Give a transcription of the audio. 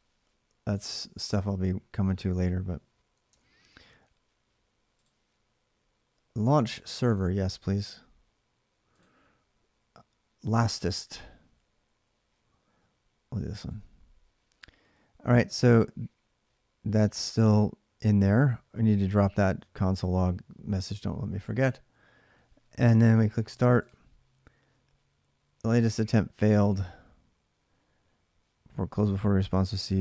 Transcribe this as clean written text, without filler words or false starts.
That's stuff I'll be coming to later, but launch server, yes, please. Lastest. We'll do this one. All right, so that's still in there. I need to drop that console log message, don't let me forget. And then we click start. The latest attempt failed. Close before response received.